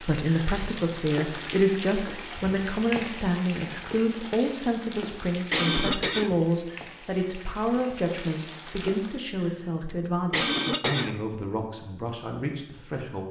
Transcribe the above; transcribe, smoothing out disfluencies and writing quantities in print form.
But in the practical sphere, it is just when the common understanding excludes all sensible springs from practical laws that its power of judgment begins to show itself to advantage. Hanging over the rocks and brush, I reached the threshold.